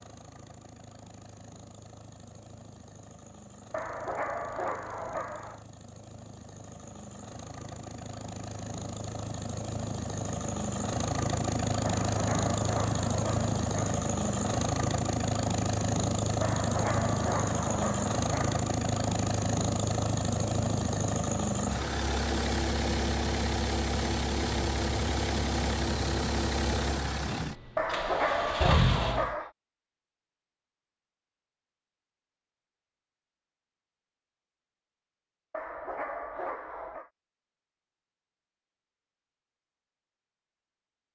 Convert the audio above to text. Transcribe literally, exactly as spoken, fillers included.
(no speech)